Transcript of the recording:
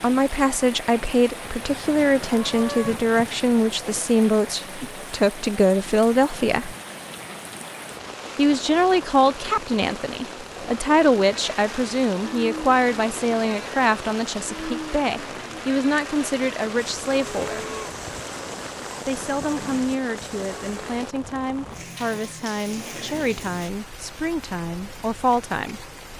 On my passage, I paid particular attention to the direction which the steamboats took to go to Philadelphia. He was generally called Captain Anthony, a title which, I presume, he acquired by sailing a craft on the Chesapeake Bay. He was not considered a rich slaveholder. They seldom come nearer to it than planting time, harvest time, cherry time, springtime, or fall time.